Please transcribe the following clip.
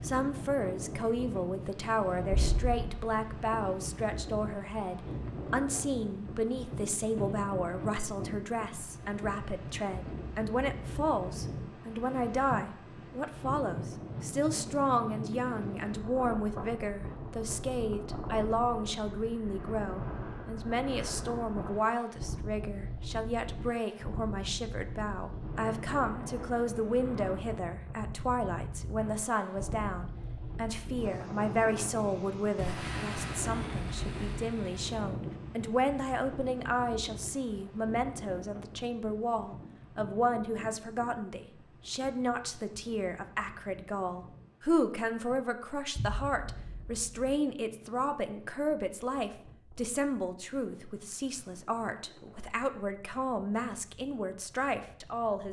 Some firs coeval with the tower, their straight black boughs stretched o'er her head. Unseen, beneath this sable bower, rustled her dress and rapid tread. And when it falls, and when I die, what follows? Still strong and young and warm with vigor, though scathed, I long shall greenly grow, and many a storm of wildest rigor shall yet break o'er my shivered bough. I have come to close the window hither at twilight when the sun was down, and fear my very soul would wither, lest something should be dimly shown. And when thy opening eyes shall see mementos on the chamber wall of one who has forgotten thee, shed not the tear of acrid gall. Who can forever crush the heart, restrain its throbbing, curb its life, dissemble truth with ceaseless art, with outward calm mask inward strife? To all his